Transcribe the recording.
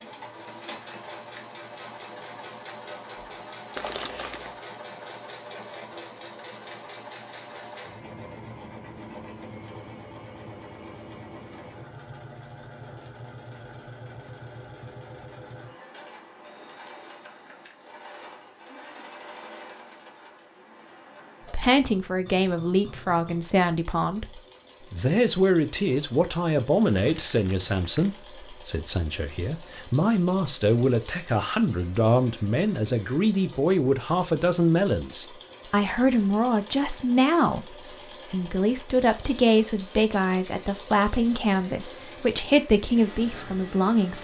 Panting for a game of leapfrog in Sandy Pond. "There's where it is what I abominate, Senor Samson," said Sancho here. "My master will attack 100 armed men as a greedy boy would 6 melons." "I heard him roar just now," and Billy stood up to gaze with big eyes at the flapping canvas which hid the king of beasts from his longing sight.